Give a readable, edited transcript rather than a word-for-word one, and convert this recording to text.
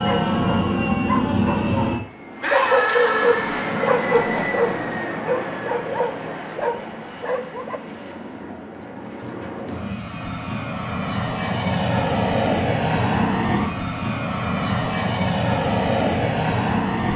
(no speech)